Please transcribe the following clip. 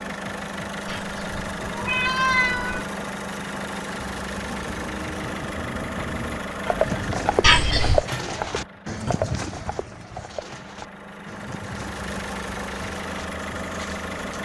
(no speech)